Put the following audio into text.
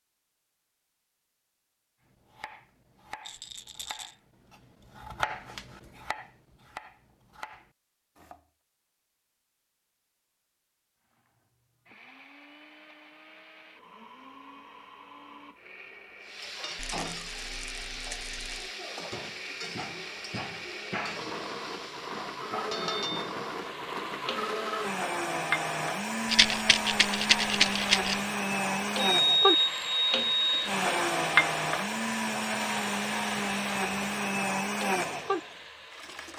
(no speech)